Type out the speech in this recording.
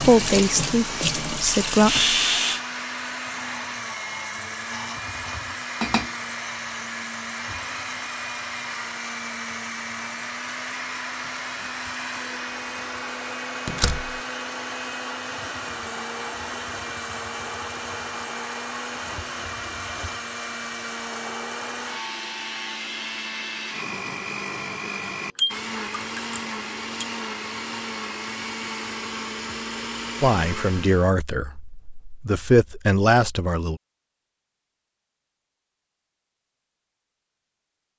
Poor Beastie, said Gluck. Fly from Dear Arthur, the fifth and last of our little